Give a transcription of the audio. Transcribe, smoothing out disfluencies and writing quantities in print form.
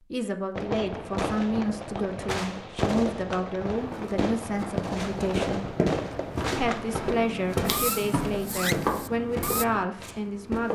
Isabel delayed for some minutes to go to him. She moved about the room with a new sense of complication. Had displeasure a few days later, when with Ralph and his mother